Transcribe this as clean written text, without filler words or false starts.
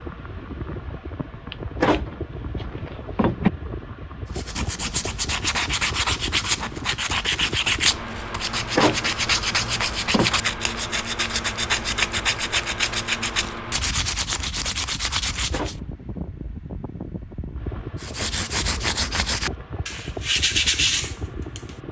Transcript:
(no speech)